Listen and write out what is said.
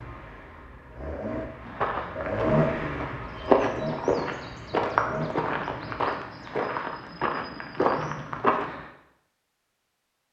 (no speech)